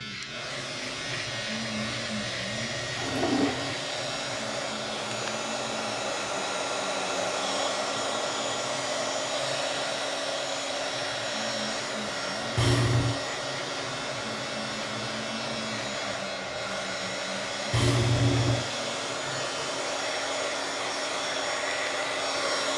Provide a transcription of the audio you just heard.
(no speech)